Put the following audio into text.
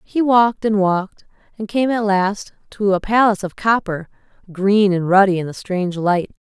He walked and came at last to a palace of copper, green and ruddy in the strange light.